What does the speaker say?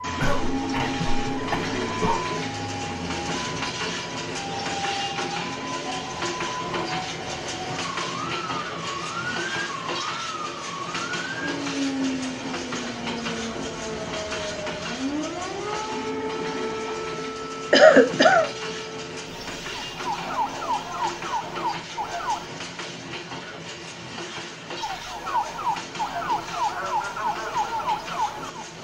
(no speech)